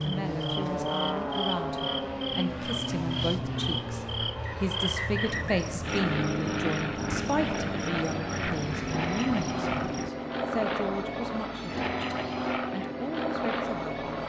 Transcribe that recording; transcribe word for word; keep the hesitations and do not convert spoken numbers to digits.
Carmela threw his arm around her and kissed him on both cheeks, his disfigured face beaming with joy, despite the young peer's numerous wounds. Sir George was much attached to her, and always ready to help her.